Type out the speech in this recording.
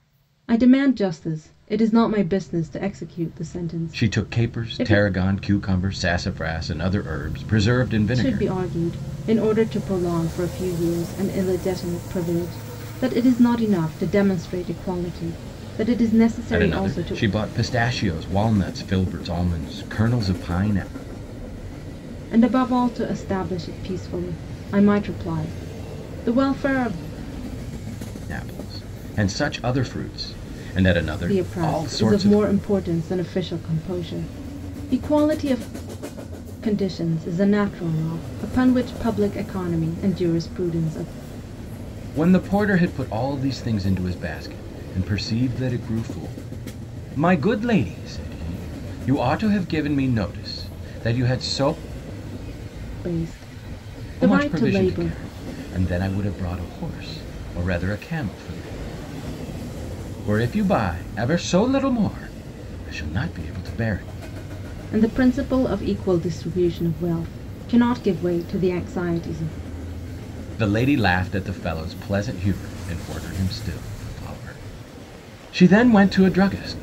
I demand justice. It is not my business to execute the sentence. She took capers, tarragon, cucumber, sassafras, and other herbs, preserved in vinegar. It should be argued, in order to prolong for a few years an illegitimate privilege, that it is not enough to demonstrate equality, that it is necessary also to... She bought pistachios, walnuts, filberts, almonds, kernels of pineapple. And above all to establish it peacefully, I might reply, the welfare of apples, and such other fruits, and at another, the oppressed all sorts is of more importance than official composure. Equality of conditions is a natural law, upon which public economy and jurisprudence of... When the porter had put all these things into his basket, and perceived that it grew full, "My good lady," said he, "you ought to have given me notice that you had so much provision to carry, and then I would have brought a horse, or rather a camel for you. For if you buy ever so little more, I shall not be able to bear it." And the principle of equal distribution of wealth cannot give way to the anxieties of... The lady laughed at the fellow's pleasant humor and ordered him still to follow her. She then went to a druggist,